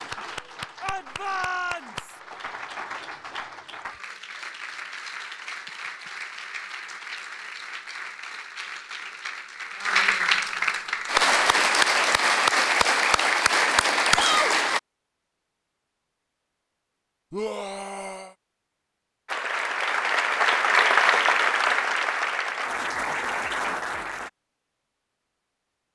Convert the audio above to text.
Advance!